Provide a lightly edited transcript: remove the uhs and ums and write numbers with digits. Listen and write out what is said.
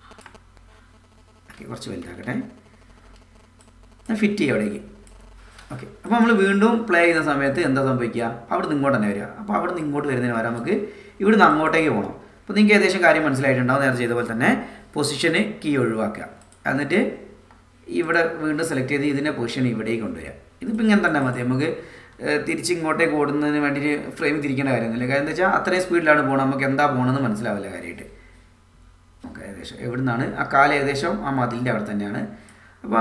Okay, കുറച്ച് വലുതാക്കട്ടെ. ഞാൻ fit ചെയ്യാം അവിടേക്ക്. ഓക്കെ, അപ്പോൾ നമ്മൾ വീണ്ടും പ്ലേ ചെയ്യുന്ന സമയത്ത് എന്താ സംഭവിക്കുക? അവിടെ നിന്ന് ഇങ്ങോട്ട് തന്നെ വരിക. അപ്പോൾ അവിടെ നിന്ന് ഇങ്ങോട്ട് വരുന്നതിന് വരെ നമുക്ക് ഇവിടെ നിന്ന് അങ്ങോട്ടേക്ക് പോകണം. അപ്പോൾ നിങ്ങൾക്ക് ഏകദേശം കാര്യം മനസ്സിലായിട്ടുണ്ടാവും. നേരെ ചെയ്ത പോലെ തന്നെ പൊസിഷന് കീ ഒഴിവാക്കുക. എന്നിട്ട് ഇവിടെ വീണ്ടും സെലക്ട് ചെയ്ത് ഇതിൻ്റെ പൊസിഷൻ ഇവിടേക്ക് കൊണ്ടുവരിക. ഇതിപ്പോൾ ഇങ്ങനെ തന്നെ മതി. നമുക്ക് തിരിച്ചിങ്ങോട്ടേക്ക് ഓടുന്നതിന് വേണ്ടിയിട്ട് ഫ്രെയിം തിരിക്കേണ്ട കാര്യമൊന്നുമില്ല. കാര്യം എന്താ വെച്ചാൽ അത്രയും സ്പീഡിലാണ് പോകുന്നത്, നമുക്ക് എന്താ പോകണമെന്ന് മനസ്സിലാവില്ല കാര്യമായിട്ട്. ഓക്കെ, ഏകദേശം എവിടെ നിന്നാണ് ആ കാലം ഏകദേശം ആ മതിലിൻ്റെ അവിടെ തന്നെയാണ്.